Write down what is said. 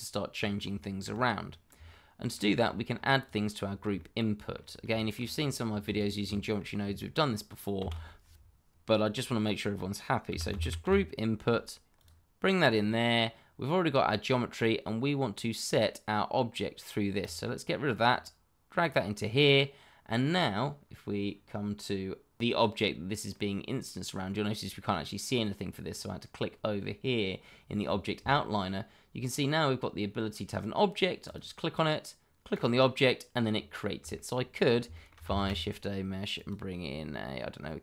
to start changing things around. And to do that, we can add things to our group input. Again, if you've seen some of my videos using geometry nodes, we've done this before, but I just want to make sure everyone's happy. So just group input, bring that in there. We've already got our geometry, and we want to set our object through this. So let's get rid of that, drag that into here, and now if we come to the object that this is being instanced around, you'll notice we can't actually see anything for this, so I had to click over here in the object outliner. You can see now we've got the ability to have an object. I just click on it, click on the object, and then it creates it. So I could, if I shift a mesh and bring in a, I don't know,